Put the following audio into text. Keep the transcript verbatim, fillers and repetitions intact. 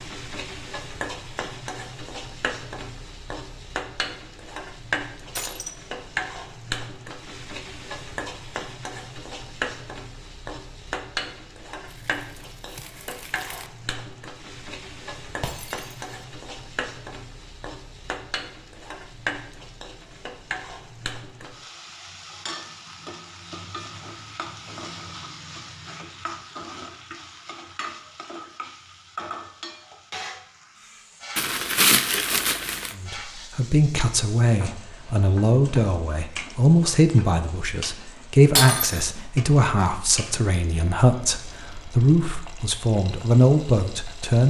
Being cut away, and a low doorway, almost hidden by the bushes, gave access into a half-subterranean hut. The roof was formed of an old boat turned